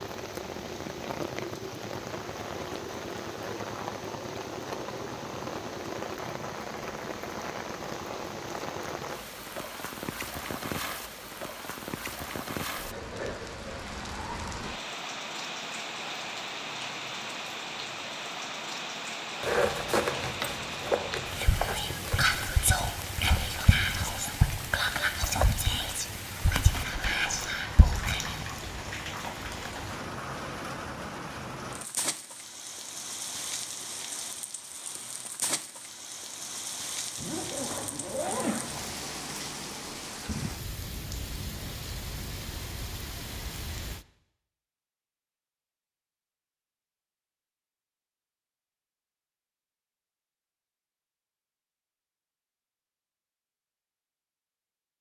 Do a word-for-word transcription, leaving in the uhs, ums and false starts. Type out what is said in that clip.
(no speech)